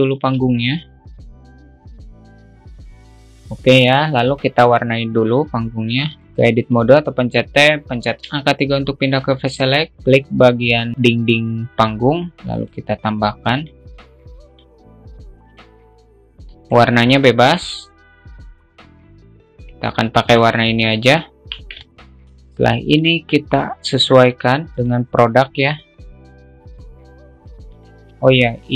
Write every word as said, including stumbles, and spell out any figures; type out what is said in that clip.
dulu panggungnya. Oke ya, lalu kita warnai dulu panggungnya. Ke edit mode atau pencet tab, pencet angka tiga untuk pindah ke face select, klik bagian dinding panggung, lalu kita tambahkan. Warnanya bebas. Kita akan pakai warna ini aja. Setelah ini kita sesuaikan dengan produk ya. Oh ya,